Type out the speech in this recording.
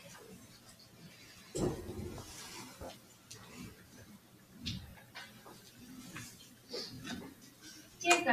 (no speech)